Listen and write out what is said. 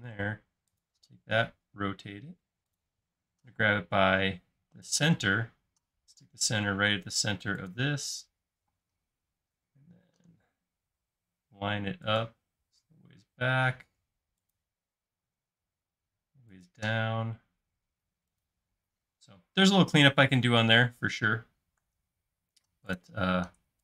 there. Let's take that, rotate it. I grab it by the center. Stick the center right at the center of this. And then line it up. Ways back. Ways down. So there's a little cleanup I can do on there for sure. But